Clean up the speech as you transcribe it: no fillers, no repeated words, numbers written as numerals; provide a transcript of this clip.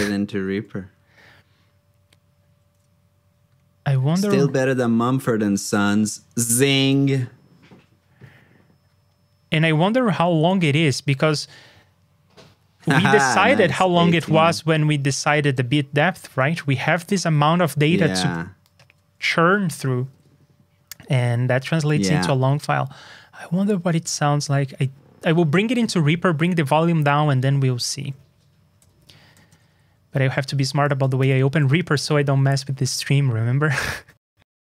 into Reaper. I wonder. Still better than Mumford and Sons. Zing. And I wonder how long it is, because we decided nice. How long 18. It was when we decided the bit depth, right? We have this amount of data to churn through, and that translates into a long file. I wonder what it sounds like. I will bring it into Reaper, bring the volume down, and then we'll see. But I have to be smart about the way I open Reaper so I don't mess with this stream, remember?